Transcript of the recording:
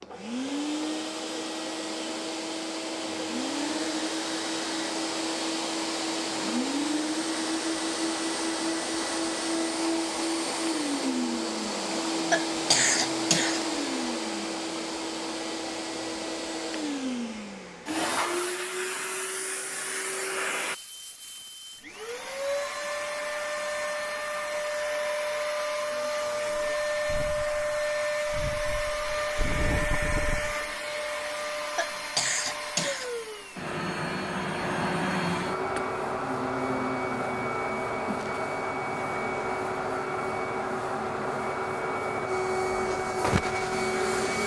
(no speech)